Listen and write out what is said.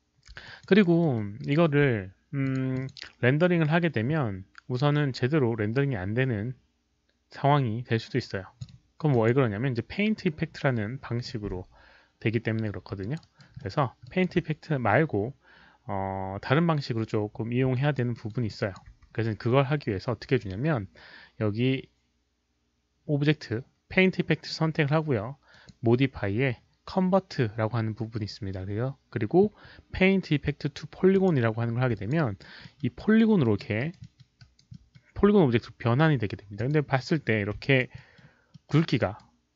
그리고 이거를 렌더링을 하게 되면 우선은 제대로 렌더링이 안 되는 상황이 될 수도 있어요. 그럼 왜 그러냐면 이제 페인트 이펙트라는 방식으로 되기 때문에 그렇거든요. 그래서 페인트 이펙트 말고 다른 방식으로 조금 이용해야 되는 부분이 있어요. 그래서 그걸 하기 위해서 어떻게 해주냐면 여기 오브젝트 페인트 이펙트 선택을 하고요. 모디파이에 컨버트라고 하는 부분이 있습니다. 그리고 페인트 이펙트 투 폴리곤이라고 하는 걸 하게 되면 이 폴리곤으로 이렇게 폴리곤 오브젝트로 변환이 되게 됩니다. 근데 봤을 때 이렇게 굵기가